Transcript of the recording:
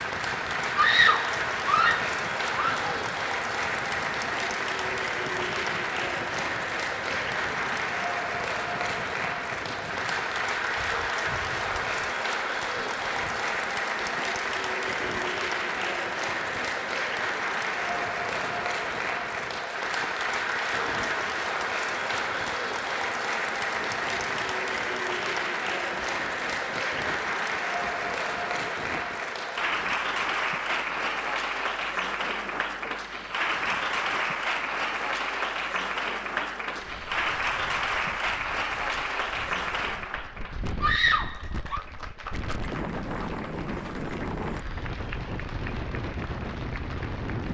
(no speech)